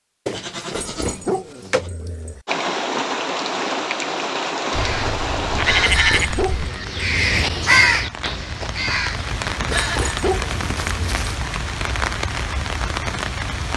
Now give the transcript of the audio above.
(no speech)